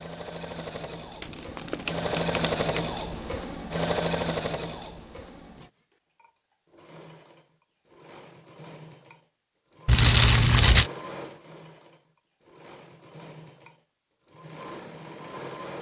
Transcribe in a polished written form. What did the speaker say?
(no speech)